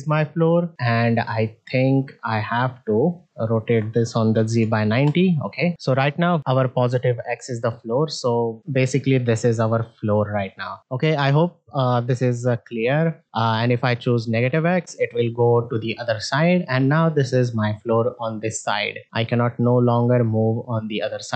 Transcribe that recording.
my floor, and I think I have to rotate this on the Z by 90. Okay, so right now our positive X is the floor, so basically this is our floor right now. Okay, I hope this is clear, and if I choose negative X, it will go to the other side, and now this is my floor on this side. I cannot no longer move on the other side.